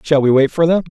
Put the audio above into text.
Shall we wait for them?